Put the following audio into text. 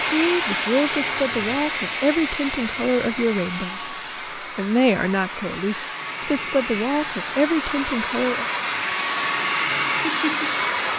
See, the jewels that stud the walls have every tint and color of your rainbow. And they are not so elusive. That stud the walls have every tint and color of